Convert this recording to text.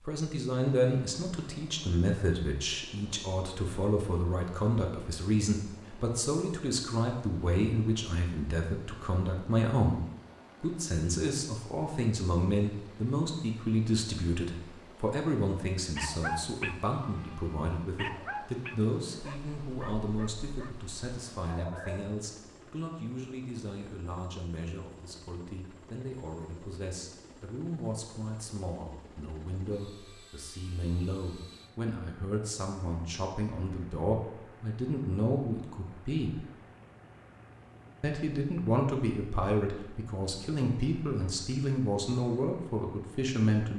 Present design, then, is not to teach the method which each ought to follow for the right conduct of his reason, but solely to describe the way in which I have endeavored to conduct my own. Good sense is, of all things among men, the most equally distributed, for everyone thinks himself so abundantly provided with it, that those even who are the most difficult to satisfy in everything else do not usually desire a larger measure of this quality than they already possess. The room was quite small, no window, the ceiling low. When I heard someone chopping on the door, I didn't know who it could be. That he didn't want to be a pirate because killing people and stealing was no work for a good fisherman to